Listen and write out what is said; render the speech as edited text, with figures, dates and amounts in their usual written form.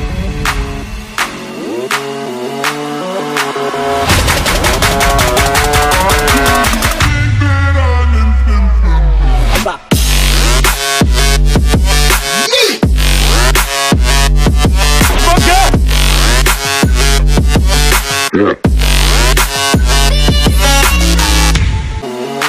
(no speech)